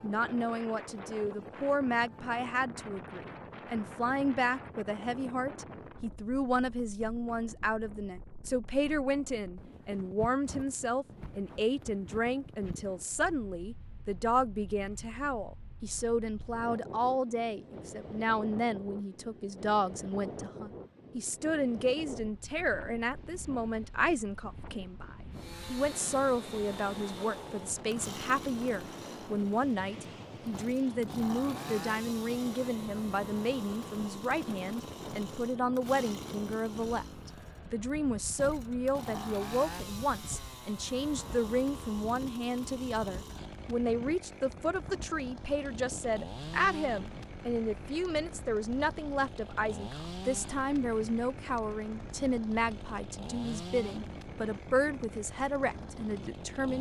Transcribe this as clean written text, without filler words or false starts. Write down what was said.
Not knowing what to do, the poor magpie had to agree, and flying back with a heavy heart, he threw one of his young ones out of the net. So Peter went in and warmed himself and ate and drank until suddenly the dog began to howl. He sowed and plowed all day, except now and then when he took his dogs and went to hunt. He stood and gazed in terror, and at this moment Eisenkopf came by. He went sorrowfully about his work for the space of half a year, when one night he dreamed that he moved the diamond ring given him by the maiden from his right hand and put it on the wedding finger of the left. The dream was so real that he awoke at once and changed the ring from one hand to the other. When they reached the foot of the tree, Peter just said, "At him!" And in a few minutes there was nothing left of Eisenkopf. This time there was no cowering, timid magpie to do his bidding, but a bird with his head erect and a determined